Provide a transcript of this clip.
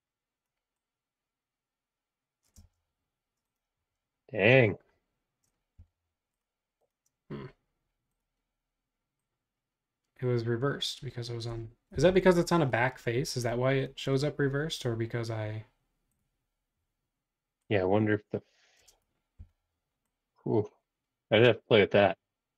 Dang. It was reversed because it was on... Is that because it's on a back face? Is that why it shows up reversed, or because I... Yeah, I wonder if the... Ooh, I'd have to play with that.